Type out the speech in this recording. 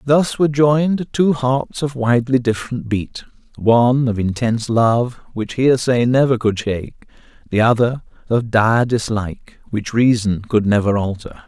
Thus were joined two hearts of widely different beat, one of intense love, which hearsay never could shake, the other of dire dislike, which reason could never alter.